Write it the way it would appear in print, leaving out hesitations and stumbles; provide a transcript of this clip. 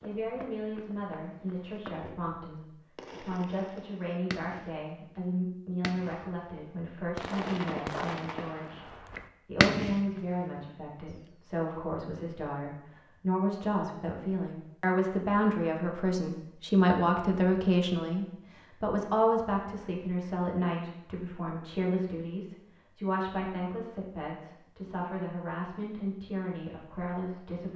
They buried Amelia's mother in the churchyard of Brompton, upon just such a rainy, dark day as Amelia recollected when first meeting there with Mary George. The old man was very much affected, so of course was his daughter, nor was Joss without feeling. Or was the boundary of her prison. She might walk thither occasionally, but was always back to sleep in her cell at night to perform cheerless duties, to watch by thankless sickbeds, to suffer the harassment and tyranny of querulous, disciplined